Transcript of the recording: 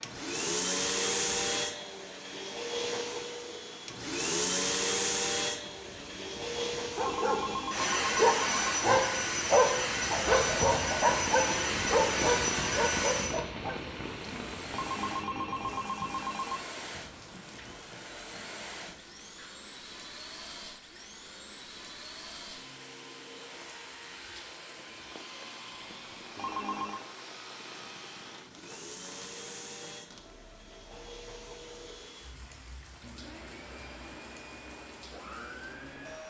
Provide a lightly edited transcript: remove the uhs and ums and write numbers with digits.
(no speech)